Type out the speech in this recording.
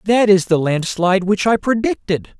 That is the landslide which I predicted.